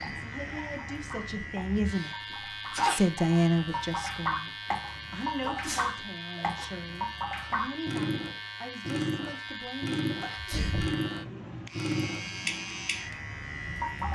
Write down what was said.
hoping I'd do such a thing, isn't it? Said Diana with just scorn. I'm no tale, I'm sure. And anyhow, I was just as much to blame as you.